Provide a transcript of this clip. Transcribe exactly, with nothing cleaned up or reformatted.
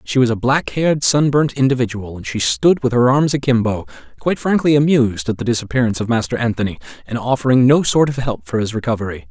She was a black-haired, sunburnt individual, and she stood with her arms akimbo, quite frankly amused at the disappearance of Master Anthony, and offering no sort of help for his recovery.